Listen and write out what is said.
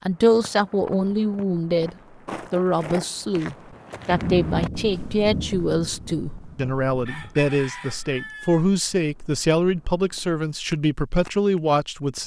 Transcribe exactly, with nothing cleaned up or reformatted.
and those that were only wounded the robbers slew, that they might take their jewels too. Generality, that is, the state, for whose sake the salaried public servants should be perpetually watched with